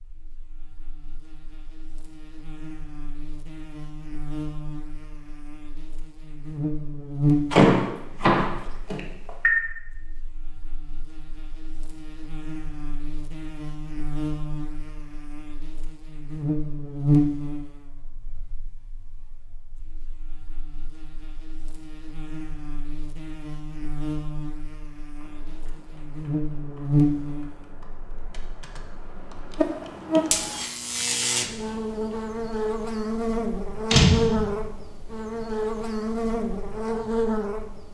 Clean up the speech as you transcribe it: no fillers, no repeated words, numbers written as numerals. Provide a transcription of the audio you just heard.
(no speech)